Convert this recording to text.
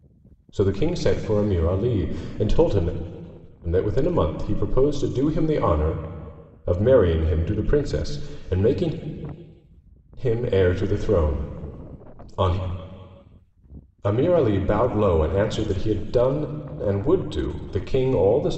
So the king sent for Amir Ali, and told him that within a month he proposed to do him the honor of marrying him to the princess, and making him heir to the throne. Amir Ali bowed low and answered that he had done and would do the king all the